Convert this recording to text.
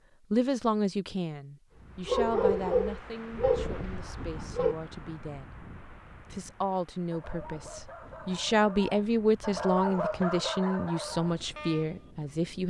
Live as long as you can. You shall by that nothing shorten the space you are to be dead. 'Tis all to no purpose. You shall be every whit as long in the condition you so much fear, as if you